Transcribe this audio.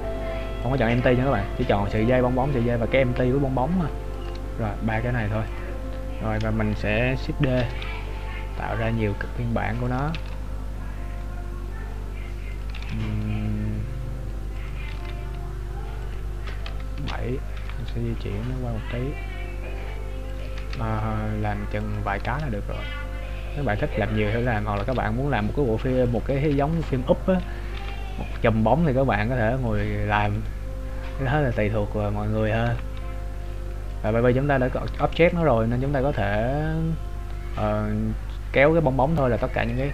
Không có chọn empty nha các bạn, chỉ chọn sợi dây, bong bóng, sợi dây và cái empty với bong bóng thôi. Rồi 3 cái này thôi. Rồi và mình sẽ shift D tạo ra nhiều các phiên bản của nó. Mình sẽ di chuyển nó qua một tí, làm chừng vài cái là được rồi. Các bạn thích làm nhiều thì làm, hoặc là các bạn muốn làm một cái bộ phim, một cái giống phim úp á, một chùm bóng thì các bạn có thể ngồi làm. Cái đó là tùy thuộc vào mọi người hơn. Và bây giờ chúng ta đã có object nó rồi nên chúng ta có thể kéo cái bong bóng thôi là tất cả những cái